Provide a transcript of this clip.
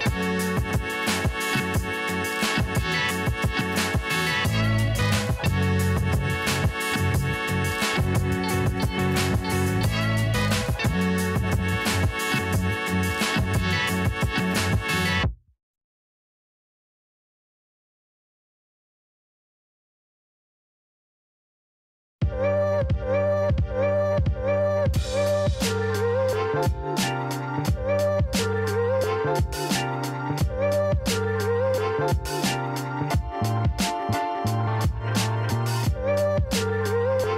(no speech)